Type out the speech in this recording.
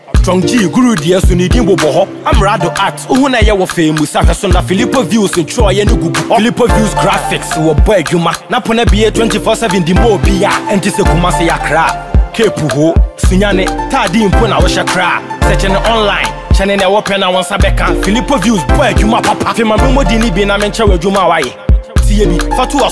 Chongji Guru dear Sunidin Bobo, Amrado Act, Una Yawa famous, Sakasona, Filippo Views in Troy and Gugu, Filippo Views graphics, or boy Juma, Napona be 24/7 the Mobia, and Tisakumasi Akra, Kepuho, Sinyane, Tadi Impona Washakra, such an online. Channel open and Sabeka, Filippo Views, boy Juma Papa, Fima Mumodini Bina Mencha Juma Wai, Tiabi, Fatua.